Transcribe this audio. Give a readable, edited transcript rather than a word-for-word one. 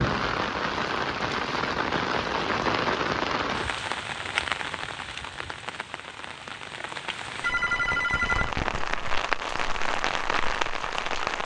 (no speech)